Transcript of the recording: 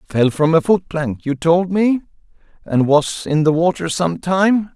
Fell from a foot plank, you told me, and was in the water some time.